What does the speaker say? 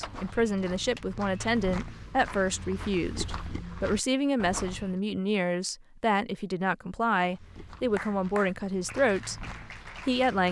imprisoned in the ship with one attendant, at first refused, but receiving a message from the mutineers that, if he did not comply, they would come on board and cut his throat, he at length